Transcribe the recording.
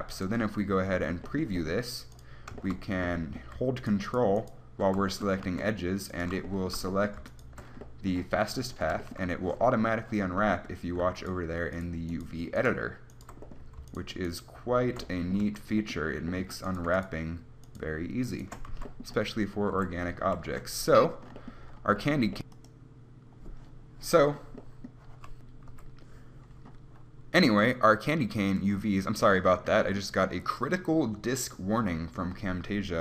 So then if we go ahead and preview this, we can hold Control while we're selecting edges, and it will select the fastest path, and it will automatically unwrap if you watch over there in the UV editor, which is quite a neat feature. It makes unwrapping very easy, especially for organic objects. So our candy cane. Anyway, our candy cane UVs, I'm sorry about that, I just got a critical disk warning from Camtasia.